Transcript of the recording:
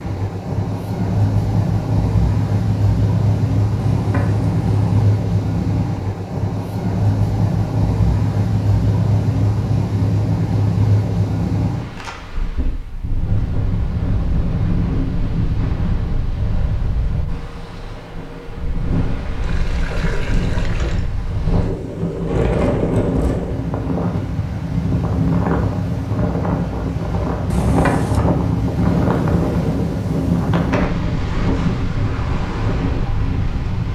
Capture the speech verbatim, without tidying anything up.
(no speech)